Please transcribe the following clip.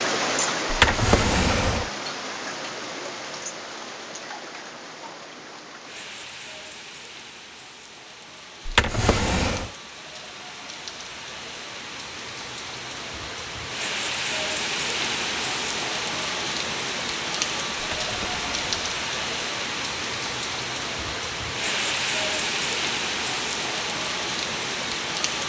(no speech)